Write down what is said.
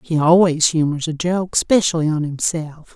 He always humors a joke, especially on himself.